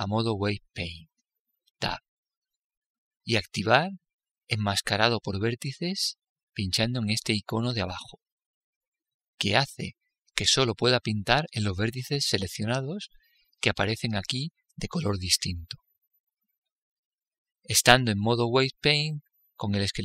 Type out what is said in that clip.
a modo Wave Paint, Tab, y activar enmascarado por vértices pinchando en este icono de abajo, que hace que solo pueda pintar en los vértices seleccionados que aparecen aquí de color distinto. Estando en modo Wave Paint, con el esqueleto